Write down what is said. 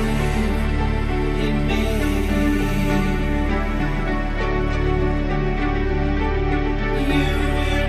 (no speech)